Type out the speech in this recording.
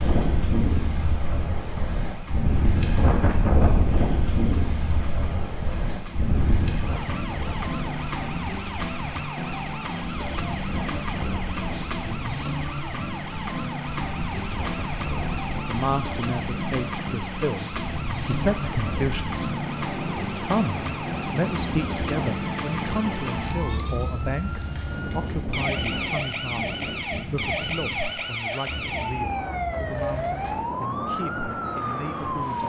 The master never ate his fill. He said to Confucius, "Come, let us speak together. When you come to a hill or a bank occupied with sunny side, with a slope on the right rear, with the mountains in keep in the neighborhood